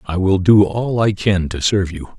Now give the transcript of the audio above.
I will do all I can to serve you.